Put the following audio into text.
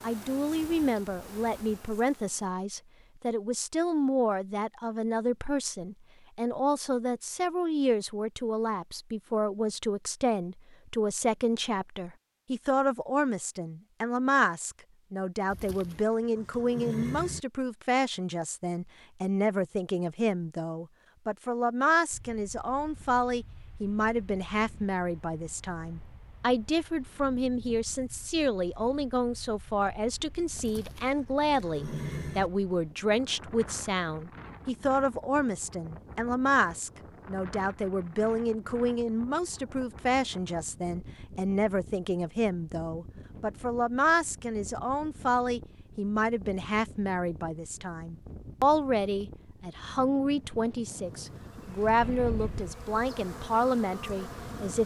I duly remember, let me parenthesize, that it was still more that of another person, and also that several years were to elapse before it was to extend to a second chapter. He thought of Ormiston and La Masque. No doubt they were billing and cooing in most approved fashion just then, and never thinking of him, though. But for La Masque and his own folly, he might have been half married by this time. I differed from him here sincerely, only going so far as to concede, and gladly, that we were drenched with sound. He thought of Ormiston and La Masque. No doubt they were billing and cooing in most approved fashion just then, and never thinking of him, though. But for La Masque and his own folly, he might have been half married by this time. Already, at hungry 26, Gravener looked as blank and parliamentary as if